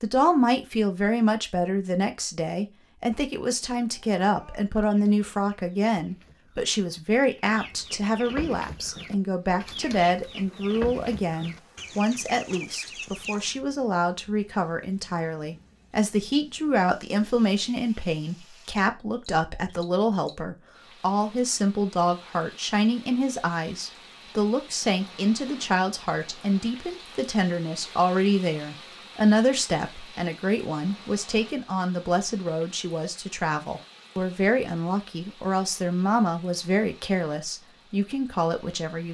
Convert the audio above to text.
The doll might feel very much better the next day and think it was time to get up and put on the new frock again, but she was very apt to have a relapse and go back to bed and gruel again, once at least, before she was allowed to recover entirely. As the heat drew out the inflammation and pain, Cap looked up at the little helper, all his simple dog heart shining in his eyes. The look sank into the child's heart and deepened the tenderness already there. Another step, and a great one, was taken on the blessed road she was to travel. Or very unlucky, or else their mamma was very careless. You can call it whichever you